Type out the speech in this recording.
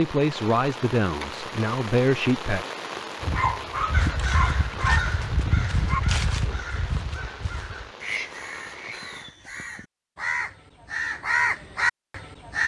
Place Rise the Downs, now Bear Sheep Pet.